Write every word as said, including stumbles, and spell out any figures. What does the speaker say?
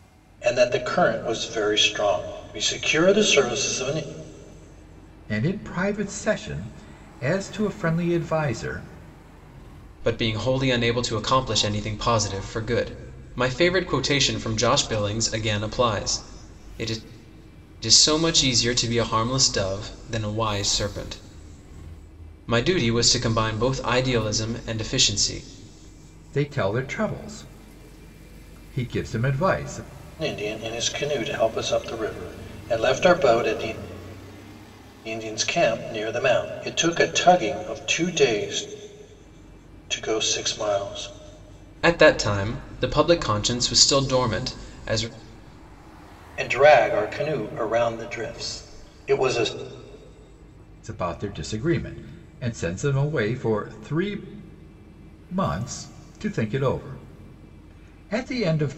and that the current was very strong. We secure the services of an... And in private session, as to a friendly advisor, but being wholly unable to accomplish anything positive for good. My favorite quotation from Josh Billings again applies. It is, it is so much easier to be a harmless dove than a wise serpent. My duty was to combine both idealism and efficiency. They tell their troubles. He gives them advice. An Indian in his canoe to help us up the river, and left our boat at the Indians' camp near the mountain. It took a tugging of two days to go six miles. At that time, the public conscience was still dormant as and drag our canoe around the drifts. It was a... It's about their disagreement, and sends them away for three months to think it over. At the end of